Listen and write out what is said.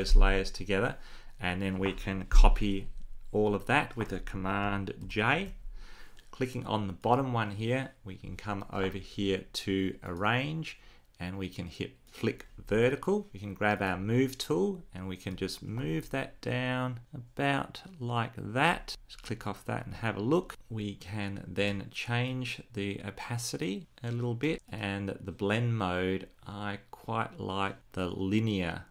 those layers together, and then we can copy all of that with a Command J. Clicking on the bottom one here, we can come over here to Arrange, and we can hit Flick Vertical. We can grab our Move tool and we can just move that down about like that. Just click off that and have a look. We can then change the opacity a little bit, and the blend mode, I quite like the linear